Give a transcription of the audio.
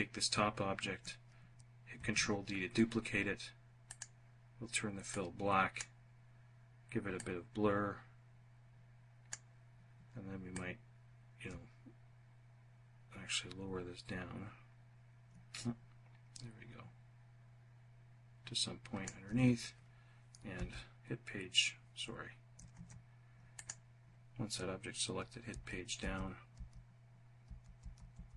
take this top object, hit Control D to duplicate it. We'll turn the fill black, give it a bit of blur, and then we might, actually lower this down. There we go. To some point underneath, and hit page, once that object's selected, hit page down,